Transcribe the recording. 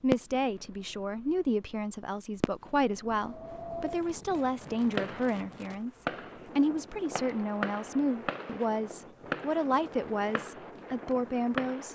Miss Day, to be sure, knew the appearance of Elsie's book quite as well, but there was still less danger of her interference, and he was pretty certain no one else knew. What a life it was at Thorpe Ambrose!